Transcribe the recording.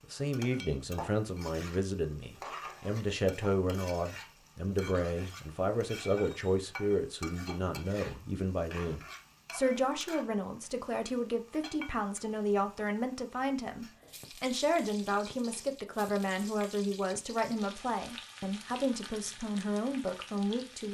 The same evening, some friends of mine visited me. M. de Chateau-Renaud, M. de Bray, and 5 or 6 other choice spirits whom you did not know, even by name. Sir Joshua Reynolds declared he would give £50 to know the author and meant to find him, and Sheridan vowed he must get the clever man, whoever he was, to write him a play, and having to postpone her own book from week to